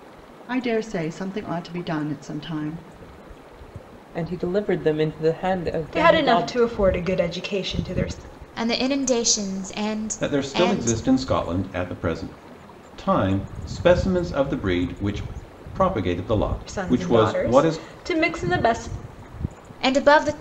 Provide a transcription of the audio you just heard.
I dare say something ought to be done at some time. And he delivered them into the hand of... They had enough to afford a good education to their... And the inundations and... That there still exist in Scotland at the present time specimens of the breed which propagated the lot, which was what is... To mix in the best... And above the